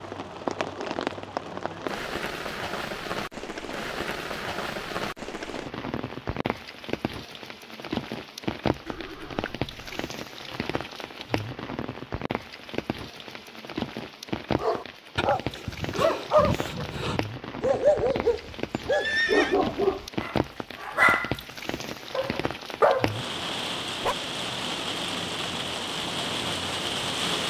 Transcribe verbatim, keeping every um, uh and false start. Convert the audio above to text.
(no speech)